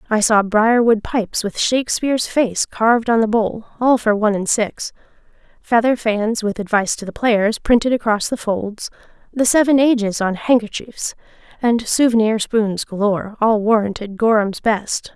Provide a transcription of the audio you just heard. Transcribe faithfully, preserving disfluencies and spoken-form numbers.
I saw briarwood pipes with Shakespeare's face carved on the bowl, all for one and six. Feather fans with advice to the players printed across the folds, the seven ages on handkerchiefs, and souvenir spoons galore, all warranted Gorham's best,